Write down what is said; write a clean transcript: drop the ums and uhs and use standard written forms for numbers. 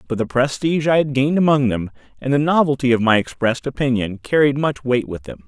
but the prestige I had gained among them and the novelty of my expressed opinion carried much weight with them.